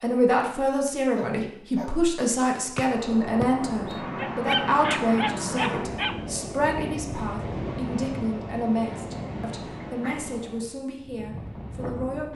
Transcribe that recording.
and without further ceremony, he pushed aside the skeleton and entered. But that outraged servitor sprang in his path, indignant and amazed. The message will soon be here, for the royal